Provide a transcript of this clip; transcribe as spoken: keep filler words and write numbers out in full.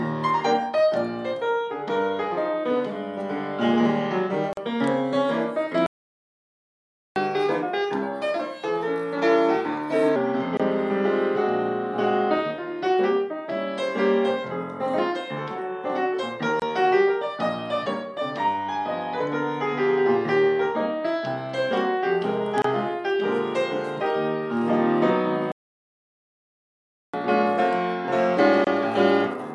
(no speech)